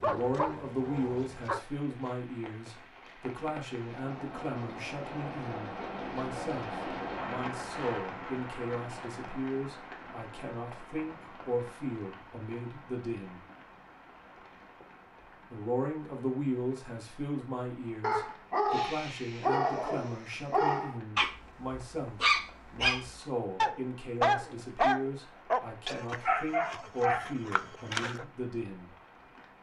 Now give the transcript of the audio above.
The roaring of the wheels has filled my ears. The clashing and the clamor shut me in. Myself, my soul in chaos disappears. I cannot think or feel amid the din. The roaring of the wheels has filled my ears. The clashing and the clamor shut me in. Myself, my soul in chaos disappears. I cannot think or feel amid the din.